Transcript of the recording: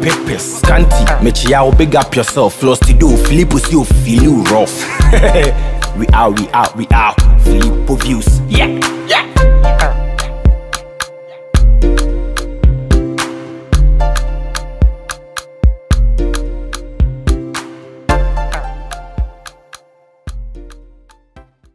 pepes, scanty. Mechia, big up yourself. Floss to do, Philippus, you feel you rough. We are. Filippo views. Yeah.